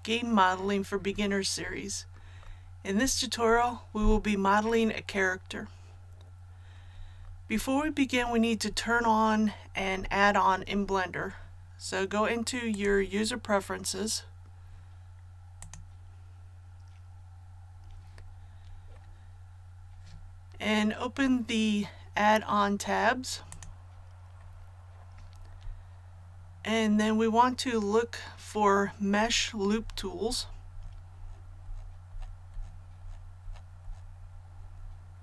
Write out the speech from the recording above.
Game Modeling for Beginners series. In this tutorial, we will be modeling a character. Before we begin, we need to turn on and add on in Blender. So go into your user preferences. And open the add-on tabs. And then we want to look for Mesh Loop Tools.